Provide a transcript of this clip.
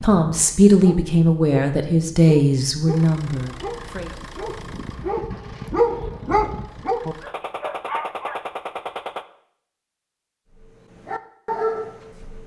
Tom speedily became aware that his days were numbered.